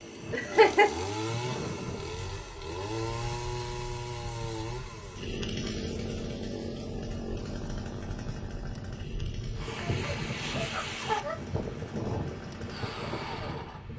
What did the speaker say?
(no speech)